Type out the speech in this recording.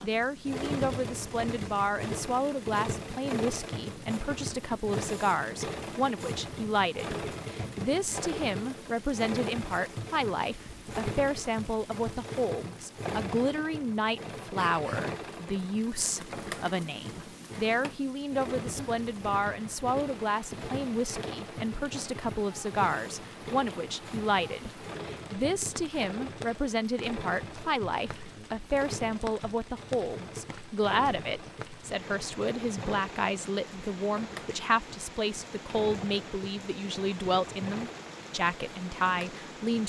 There, he leaned over the splendid bar and swallowed a glass of plain whiskey and purchased a couple of cigars, one of which he lighted. This, to him, represented in part my life, a fair sample of what the Holmes, a glittery night flower, the use of a name. There, he leaned over the splendid bar and swallowed a glass of plain whiskey and purchased a couple of cigars, one of which he lighted. This, to him, represented in part my life, a fair sample of what the Holmes. Glad of it, said Hurstwood, his black eyes lit with a warmth which half displaced the cold make-believe that usually dwelt in them. Jacket and tie leaned